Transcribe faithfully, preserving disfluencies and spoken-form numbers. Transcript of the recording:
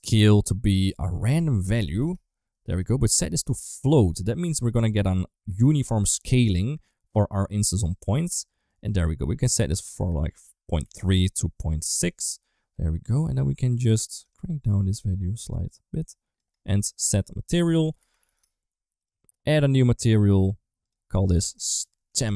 kill to be a random value. There we go, but set this to float. That means we're gonna get an uniform scaling for our instance on points. And there we go, we can set this for like zero point three to zero point six. There we go, and then we can just crank down this value a slight bit and set a material. Add a new material, call this stem